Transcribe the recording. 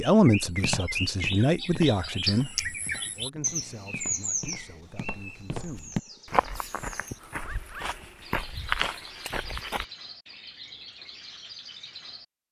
The elements of these substances unite with the oxygen. The organs themselves could not do so without being consumed.